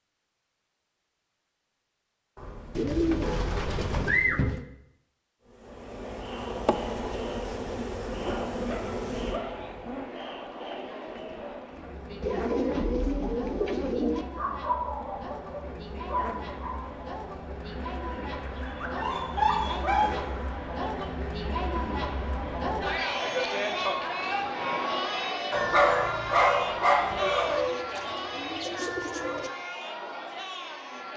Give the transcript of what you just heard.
(no speech)